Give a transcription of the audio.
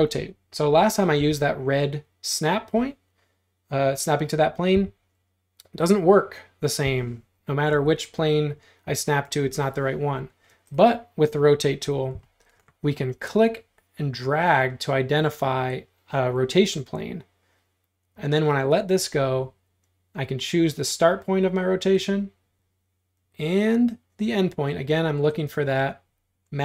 rotate. So last time I used that red snap point, snapping to that plane, it doesn't work the same. No matter which plane I snap to, it's not the right one. But with the rotate tool, we can click and drag to identify a rotation plane. And then when I let this go, I can choose the start point of my rotation and the end point. Again, I'm looking for that